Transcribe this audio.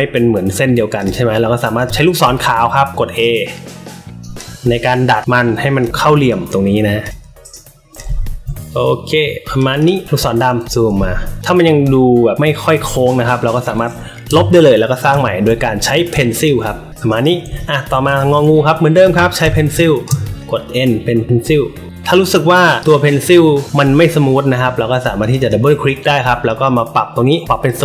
ให้เป็นเหมือนเส้นเดียวกันใช่ไหมเราก็สามารถใช้ลูกศรขาวครับกด A ในการดัดมันให้มันเข้าเหลี่ยมตรงนี้นะโอเคประมาณนี้ลูกศรดำซูมมาถ้ามันยังดูแบบไม่ค่อยโค้งนะครับเราก็สามารถลบได้เลยแล้วก็สร้างใหม่โดยการใช้เพนซิลครับประมาณนี้ต่อมางองูครับเหมือนเดิมครับใช้เพนซิลกด N เป็นเพนซิลถ้ารู้สึกว่าตัวเพนซิลมันไม่สมูทนะครับเราก็สามารถที่จะดับเบิลคลิกได้ครับแล้วก็มาปรับตรงนี้ปรับเป็น